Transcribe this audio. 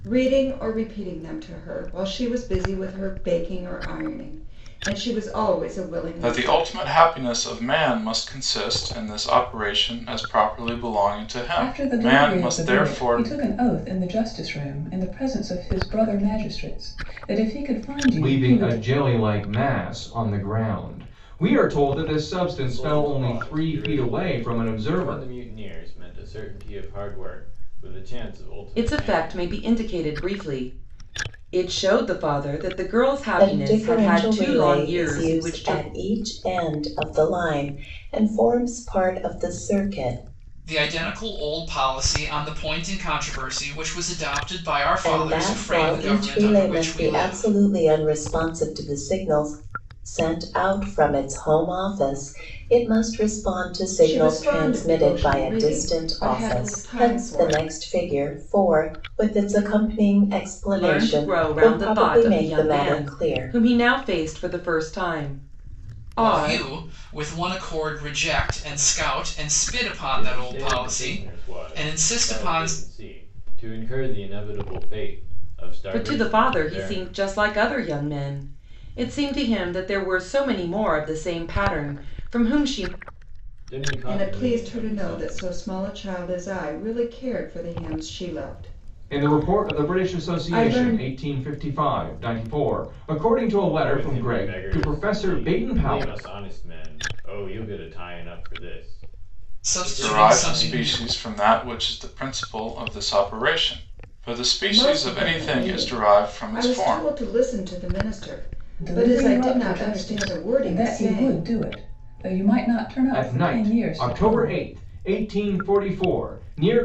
reading or repeating them to her while she was busy with her baking or ironing, and she was always a willing listener. That the ultimate happiness of man must consist in this operation as properly belonging to him. After the man must therefore... He took an oath in the justice room in the presence of his brother magistrates, that if he could find you... Leaving a jelly-like mass on the ground. We are told that this substance fell only 3 feet away from an observer. The mutineers meant a certainty of hard work with a chance of ultimate... Its effect may be indicated briefly. It showed the father that the girl's happiness had had 2 long years in which to... at each end of the line and forms part of the circuit. The identical old policy on the point in controversy which was adopted by our fathers who framed the government under which we live. Absolutely unresponsive to the signals sent out from its home office, it must respond to signals transmitted by a distant office. Hence the next figure, 4, with its accompanying explanation, will probably make the matter clear. Whom he now faced for the first time. While you, with one accord, reject and scout and spit upon that old policy, and insist upon... to incur the inevitable fate of starvation. But to the father he seemed just like other young men. It seemed to him that there were so many more of the same pattern, from whom she... And it pleased her to know that so small a child as I really cared for the hymns she loved. In the report of the British Association, 1855-94, according to a letter from Gregg to Professor Baden-Powell... honest men. Oh, you'll get a tie-in up for this. Derives a species from that which is the principle of this operation. For the species of anything is derived from its form. I was told to listen to the minister. But as I did not understand the wording that you would do it, though you might not turn up for 10 years. October 8th, 1844, near